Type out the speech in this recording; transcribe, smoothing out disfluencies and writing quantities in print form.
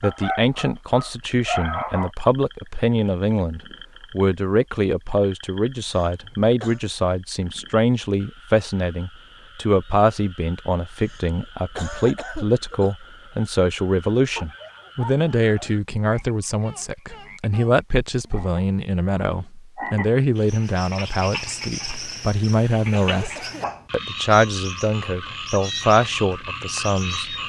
that the ancient constitution and the public opinion of England were directly opposed to regicide made regicide seem strangely fascinating to a party bent on effecting a complete political and social revolution. Within a day or two, King Arthur was somewhat sick, and he let pitch his pavilion in a meadow, and there he laid him down on a pallet to sleep, but he might have no rest. But the charges of Dunkirk fell far short of the sums